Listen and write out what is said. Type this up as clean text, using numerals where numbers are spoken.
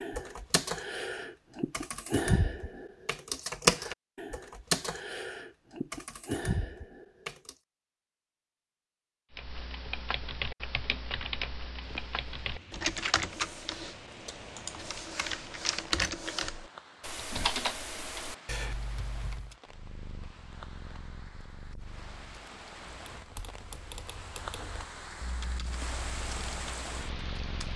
(no speech)